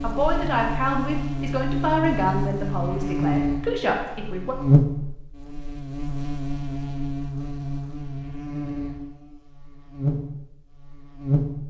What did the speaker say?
A boy that I'm pals with is going to fire a gun when the poll is declared. 2 shots if we want.